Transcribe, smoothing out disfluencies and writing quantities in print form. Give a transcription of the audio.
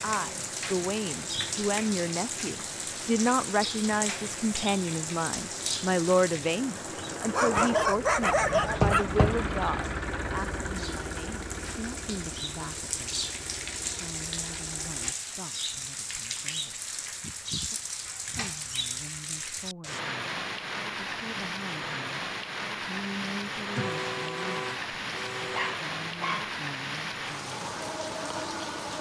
I, Gawain, who am your nephew, did not recognize this companion of mine, my Lord Yvain, until he fortunately, by the will of God, asked me my name. Nothing but disaster. And another one stopped and let it come forward. But somehow when they forward the fell behind him, and he knew that he was